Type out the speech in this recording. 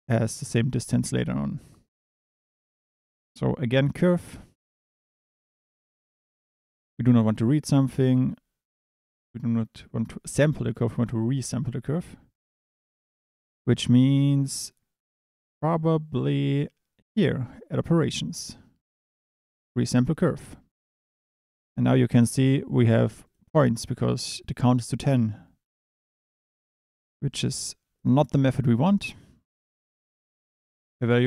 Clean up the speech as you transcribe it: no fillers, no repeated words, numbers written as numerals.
has the same distance later on. So again, curve. We do not want to read something. We do not want to sample the curve, we want to resample the curve. Which means probably here at operations. Resample curve. And now you can see we have points because the count is to 10. Which is not the method we want. Evaluate